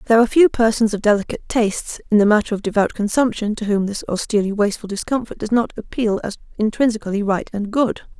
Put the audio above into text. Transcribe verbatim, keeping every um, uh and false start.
There are few persons of delicate tastes in the matter of devout consumption to whom this austerely wasteful discomfort does not appeal as intrinsically right and good.